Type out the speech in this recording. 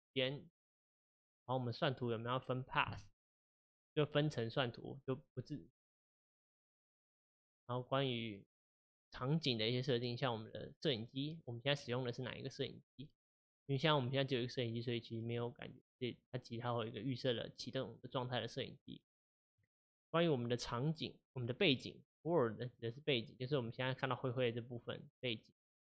边，然后我们算图有没有要分 pass， 就分层算图，就不是。然后关于场景的一些设定，像我们的摄影机，我们现在使用的是哪一个摄影机？因为像我们现在只有一个摄影机，所以其实没有感觉，它其实还有一个预设了启动的状态的摄影机。关于我们的场景，我们的背景 ，world 指的是背景，就是我们现在看到灰灰的这部分背景。